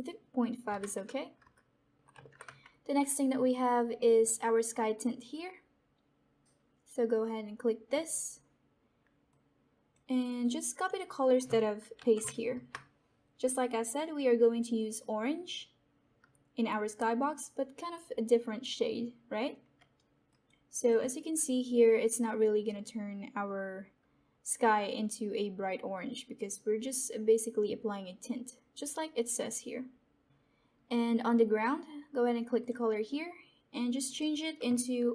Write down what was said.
I think 0.5 is okay. The next thing that we have is our sky tint here. So go ahead and click this. And just copy the colors that I've pasted here. Just like I said, we are going to use orange in our skybox, but kind of a different shade, right? So as you can see here, it's not really going to turn our sky into a bright orange because we're just basically applying a tint, just like it says here. And on the ground, go ahead and click the color here and just change it into